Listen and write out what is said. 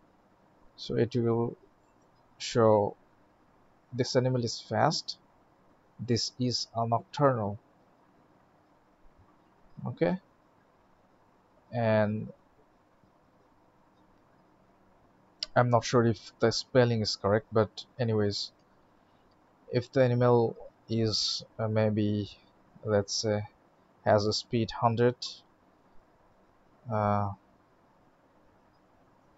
So it will show this animal is fast, this is a nocturnal. Okay, and I'm not sure if the spelling is correct, but anyways, if the animal is maybe, let's say, has a speed 100,